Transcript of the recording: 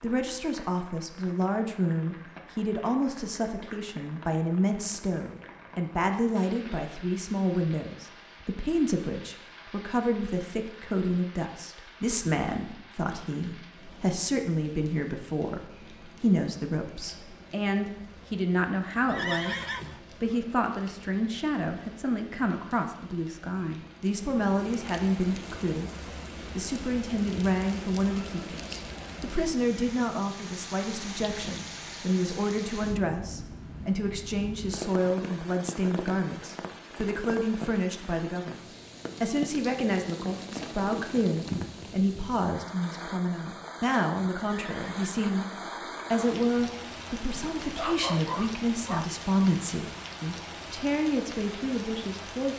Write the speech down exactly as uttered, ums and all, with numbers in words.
The registrar's office was a large room, heated almost to suffocation by an immense stove, and badly lighted by three small windows, the panes of which were covered with a thick coating of dust. "This man," thought he, "has certainly been here before. He knows the ropes." And he did not know how it was, but he thought that a strange shadow had suddenly come across the blue sky. These formalities having been concluded, the superintendent rang for one of the keepers. The prisoner did not offer the slightest objection when he was ordered to undress and to exchange his soiled and blood-stained garments for the clothing furnished by the governor. As soon as he recognized Michaud, his brow cleared, and he paused in his promenade. Now, on the contrary, he seemed, as it were, the personification of weakness and despondency. Tearing its way through the bushes towards